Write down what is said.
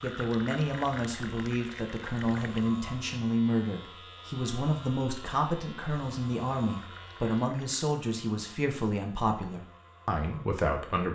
Yet there were many among us who believed that the colonel had been intentionally murdered. He was one of the most competent colonels in the army, but among his soldiers he was fearfully unpopular. Without